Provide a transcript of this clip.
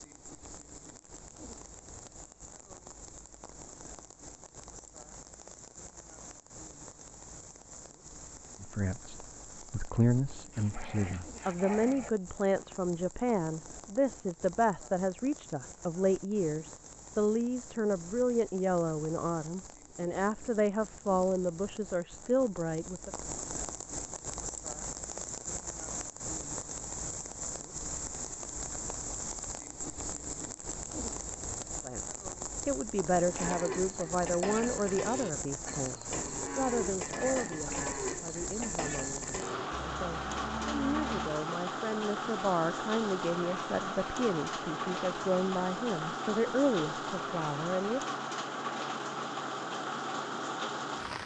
with clearness and precision. Of the many good plants from Japan, this is the best that has reached us of late years. The leaves turn a brilliant yellow in autumn, and after they have fallen, the bushes are still bright with the plants. It would be better to have a group of either one or the other of these plants, rather than spoil the effect by the inharmony. So, 10 years ago, my friend Mr. Barr kindly gave me a set of the peony species as grown by him, for the earliest to flower, and